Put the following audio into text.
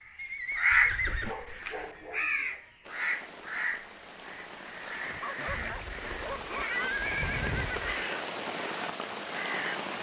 (no speech)